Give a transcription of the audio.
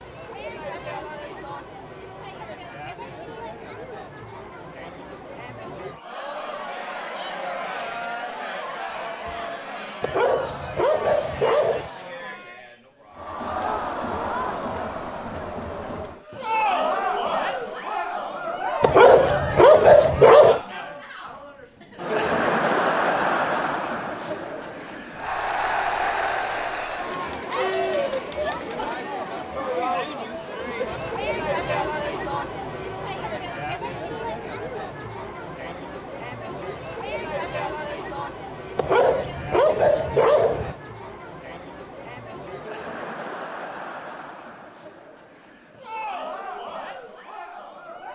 (no speech)